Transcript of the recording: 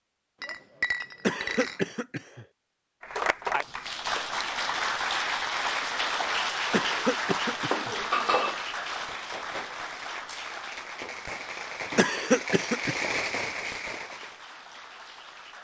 I,